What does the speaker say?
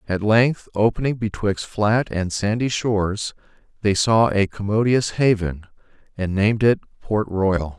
At length, opening betwixt flat and sandy shores, they saw a commodious haven, and named it Port Royal.